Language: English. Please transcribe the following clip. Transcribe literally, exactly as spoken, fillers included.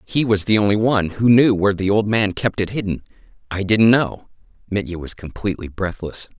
He was the only one who knew where the old man kept it hidden. I didn't know. Mitya was completely breathless.